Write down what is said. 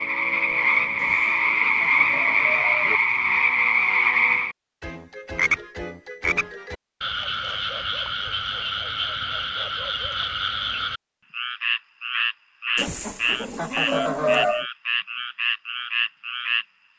(no speech)